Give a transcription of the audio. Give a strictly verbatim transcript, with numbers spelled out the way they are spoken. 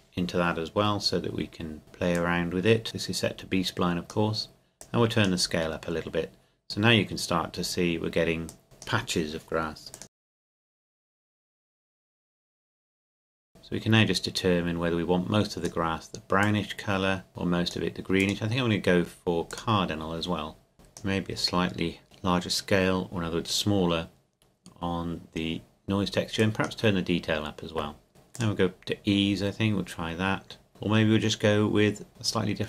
into that as well so that we can play around with it. This is set to B-spline, of course, and we'll turn the scale up a little bit. So now you can start to see we're getting patches of grass. So we can now just determine whether we want most of the grass the brownish colour or most of it the greenish. I think I'm going to go for cardinal as well. Maybe a slightly larger scale, or in other words smaller, on the noise texture, and perhaps turn the detail up as well. Now we'll go to ease, I think, we'll try that. Or maybe we'll just go with a slightly different